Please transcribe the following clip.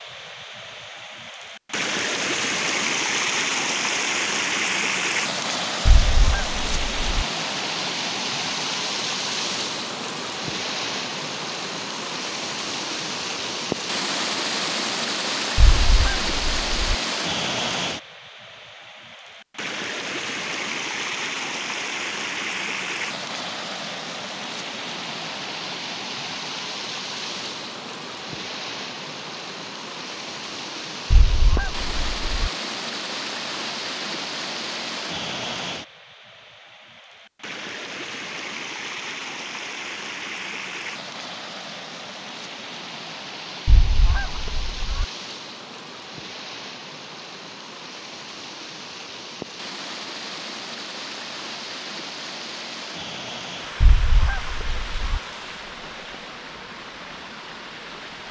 (no speech)